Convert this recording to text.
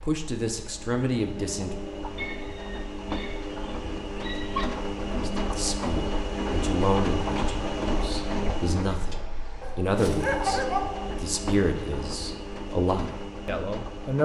Pushed to this extremity of disinterest, the school, which alone in Christian is nothing. In other words, the spirit is alive. Yellow.